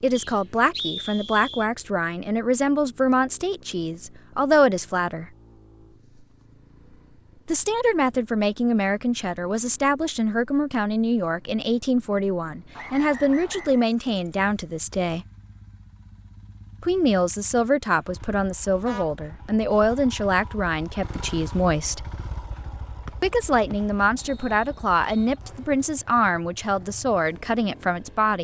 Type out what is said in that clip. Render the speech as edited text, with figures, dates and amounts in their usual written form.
It is called Blackie from the black waxed rind, and it resembles Vermont state cheese, although it is flatter. The standard method for making American cheddar was established in Herkimer County, New York in 1841 and has been rigidly maintained down to this day. Between meals, the silver top was put on the silver holder, and the oiled and shellacked rind kept the cheese moist. Quick as lightning, the monster put out a claw and nipped the prince's arm which held the sword, cutting it from its body.